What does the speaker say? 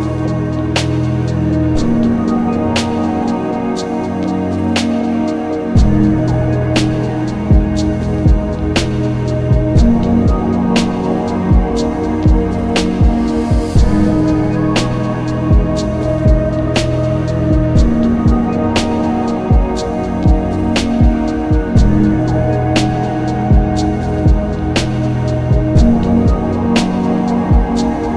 (no speech)